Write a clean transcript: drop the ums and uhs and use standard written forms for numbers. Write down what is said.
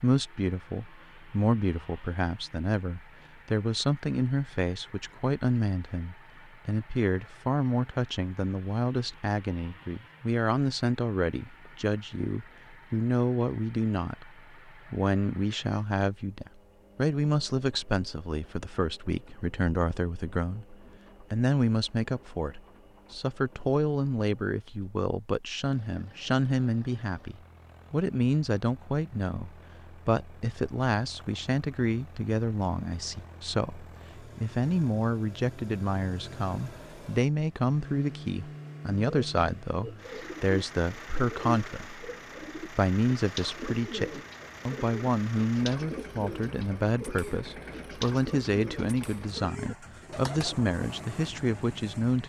most beautiful, more beautiful perhaps than ever. There was something in her face which quite unmanned him, and appeared far more touching than the wildest agony grief. We are on the scent already, judge you, who know what we do not, when we shall have you down. Right, we must live expensively for the first week, returned Arthur with a groan, and then we must make up for it. Suffer toil and labor if you will, but shun him and be happy. What it means I don't quite know, but if it lasts we shan't agree together long, I see. So, if any more rejected admirers come, they may come through the key. On the other side, though, there's the per contra, by means of this pretty chick, by one who never faltered in a bad purpose, or lent his aid to any good design, of this marriage, the history of which is known